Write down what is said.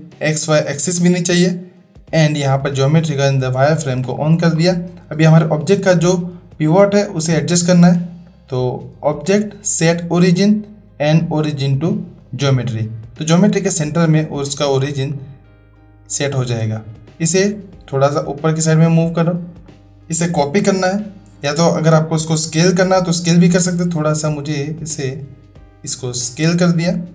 XY axis भी नहीं चाहिए। एंड यहाँ पर ज्योमेट्री का इन द वायर फ्रेम को ऑन कर दिया। अभी हमारे ऑब्जेक्ट का जो पिवट है उसे एडजस्ट करना है। तो object set origin and origin to geometry, तो ज्योमेट्री के सेंटर में और उसका ओरिजिन सेट हो जाएगा। इसे थोड़ा सा ऊपर की साइड में मूव करो। इसे कॉपी करना है, या तो अगर आपको उसको स्केल करना है तो स्केल भी कर सकते हो। थोड़ा सा मुझे इसको स्केल कर दिया।